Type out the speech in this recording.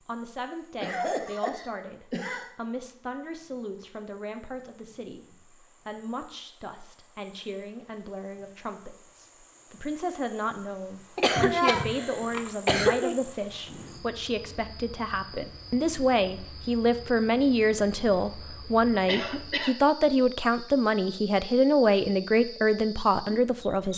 On the 7th day they all started, amidst thunderous salutes from the ramparts of the city, and much dust, and cheering, and blaring of trumpets. The princess had not known, when she obeyed the orders of the Knight of the Fish, what she expected to happen. In this way he lived for many years until, one night, he thought that he would count the money he had hidden away in the great earthen pot under the floor of his